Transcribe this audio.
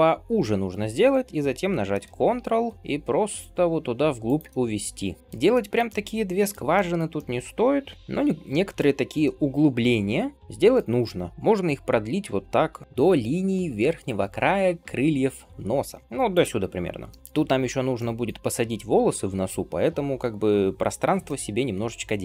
поуже нужно сделать и затем нажать Ctrl и просто вот туда вглубь увести. Делать прям такие две скважины тут не стоит, но некоторые такие углубления сделать нужно. Можно их продлить вот так до линии верхнего края крыльев носа. Ну, до сюда примерно. Тут нам еще нужно будет посадить волосы в носу, поэтому как бы пространство себе немножечко